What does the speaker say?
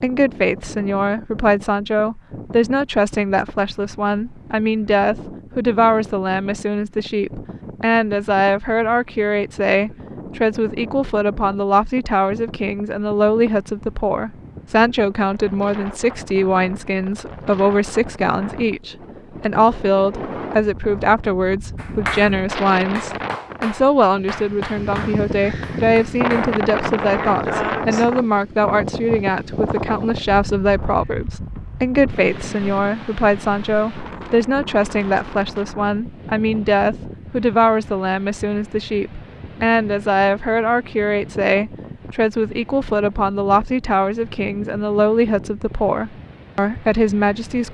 In good faith, Señor, replied Sancho. There's no trusting that fleshless one, I mean Death, who devours the lamb as soon as the sheep, and, as I have heard our curate say, treads with equal foot upon the lofty towers of kings and the lowly huts of the poor. Sancho counted more than 60 wineskins of over 6 gallons each, and all filled, as it proved afterwards, with generous wines. And so well understood, returned Don Quixote, that I have seen into the depths of thy thoughts, and know the mark thou art shooting at with the countless shafts of thy proverbs. In good faith, Señor, replied Sancho, there's no trusting that fleshless one, I mean Death, who devours the lamb as soon as the sheep, and, as I have heard our curate say, treads with equal foot upon the lofty towers of kings and the lowly huts of the poor. At his Majesty's